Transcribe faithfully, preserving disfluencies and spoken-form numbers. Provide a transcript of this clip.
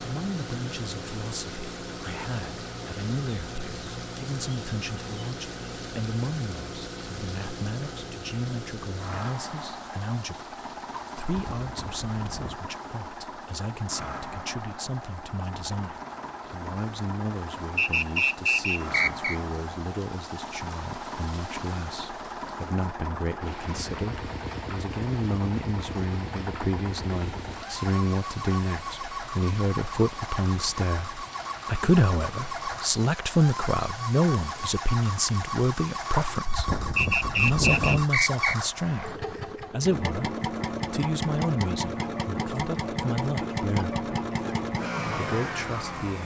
Among the branches of philosophy, I had, at an earlier period, given some attention to logic, and among those of the mathematics to geometrical analysis and algebra; three arts or sciences which ought, as I conceived, to contribute something to my design. The wives and mothers we have been used to see since we were as little as this child, and much less, have not been greatly considered. He was again alone in his room of the previous night, considering what to do next, when he heard a foot upon the stair. I could, however, select from the crowd no one whose opinion seemed worthy of preference, and thus I found myself constrained, as it were, to use my own reason in the conduct of my life. Mary, with the great trust he